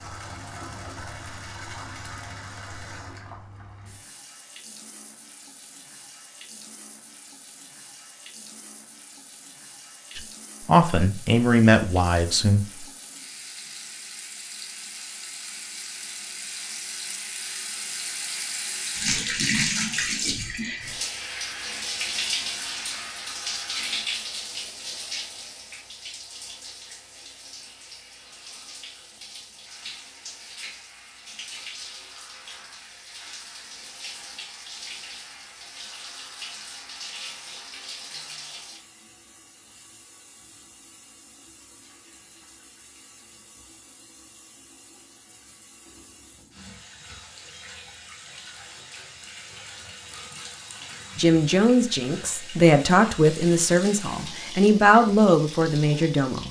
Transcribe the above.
Often, Amory met wives whom Jim Jones Jinks they had talked with in the servants' hall, and he bowed low before the major domo.